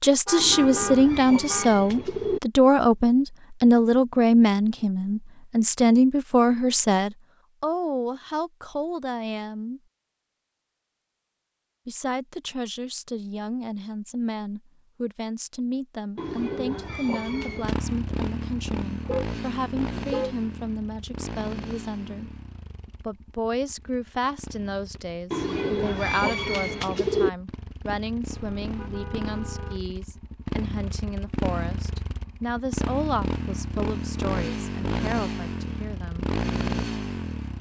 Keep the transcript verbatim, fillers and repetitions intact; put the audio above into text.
Just as she was sitting down to sew, the door opened, and a little gray man came in, and standing before her said, "Oh, how cold I am!" Beside the treasure stood a young and handsome man, who advanced to meet them, and thanked the nun, the blacksmith, and the countryman for having freed him from the magic spell he was under. But boys grew fast in those days, and they were out of doors all the time, running, swimming, leaping on skis, and hunting in the forest. Now this Olaf was full of stories, and Harald liked to hear them.